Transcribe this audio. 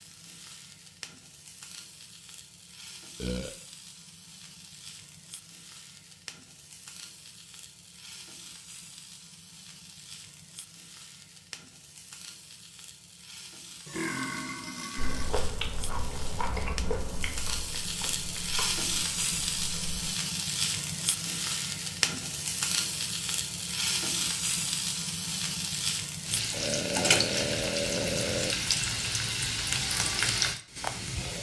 (no speech)